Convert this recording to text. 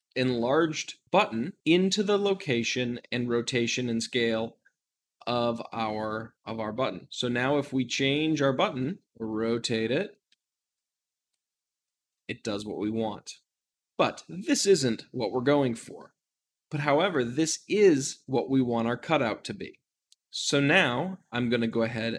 enlarged button into the location and rotation and scale of our button. So now if we change our button or rotate it, it does what we want. But this isn't what we're going for. But however, this is what we want our cutout to be. So now I'm going to go ahead